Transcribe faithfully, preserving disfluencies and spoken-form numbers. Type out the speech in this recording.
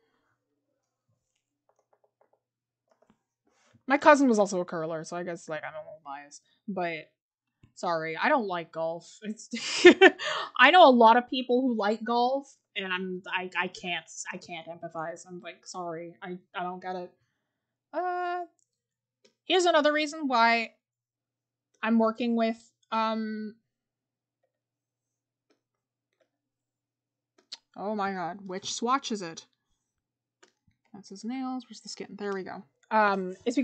My cousin was also a curler, so I guess, like, I'm a little biased. But, sorry, I don't like golf. It's I know a lot of people who like golf, and I'm, I, I can't, I can't empathize. I'm like, sorry, I, I don't get it. Uh, here's another reason why I'm working with, um... oh my god, which swatch is it? That's his nails, where's the skin? There we go. Um, it's because